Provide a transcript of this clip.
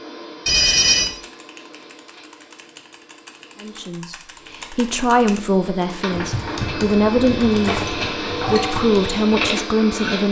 He triumphed over their fears with an evident relief which proved how much his glimpse into the